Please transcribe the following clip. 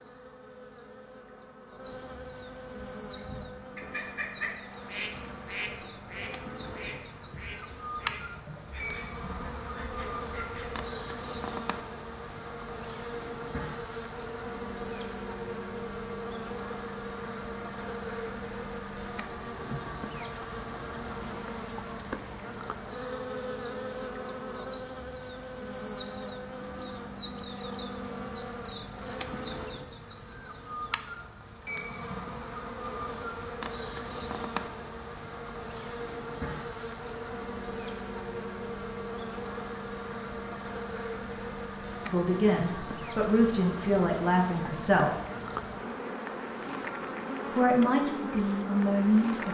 Pulled again, but Ruth didn't feel like laughing herself. For it might be a moment of